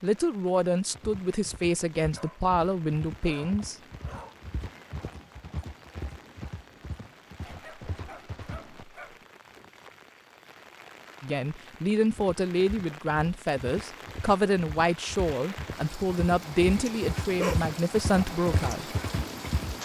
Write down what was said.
Little Warden stood with his face against the parlor window panes. Again, Leiden fought a lady with grand feathers, covered in a white shawl and holding up daintily a tray of magnificent brocade.